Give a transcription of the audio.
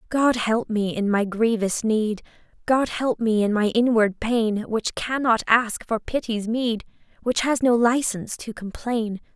God help me in my grievous need. God help me in my inward pain, which cannot ask for pity's meed, which has no license to complain,